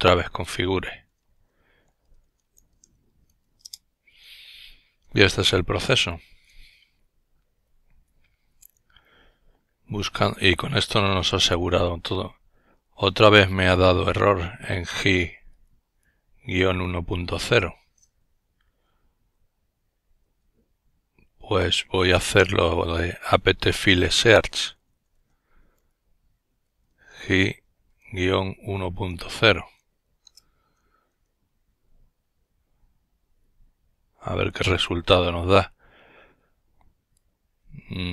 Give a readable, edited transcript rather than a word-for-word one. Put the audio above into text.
otra vez configure. Y este es el proceso. Y con esto no nos ha asegurado todo. Otra vez me ha dado error en G-1.0. Pues voy a hacerlo de apt-file search G-1.0. A ver qué resultado nos da.